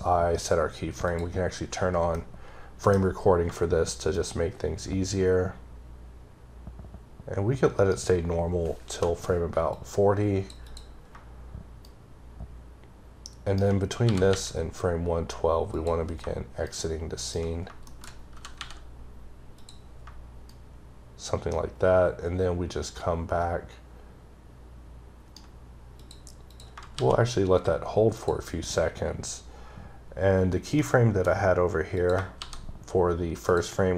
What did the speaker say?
I set our keyframe. We can actually turn on frame recording for this to just make things easier. And we could let it stay normal till frame about 40. And then between this and frame 112, we want to begin exiting the scene. Something like that. And then we just come back. We'll actually let that hold for a few seconds. And the keyframe that I had over here for the first frame